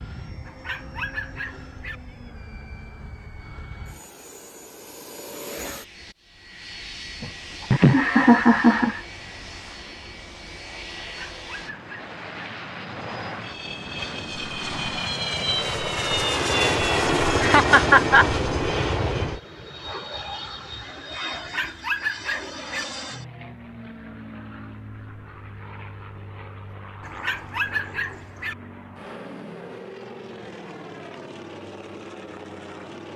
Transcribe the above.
(no speech)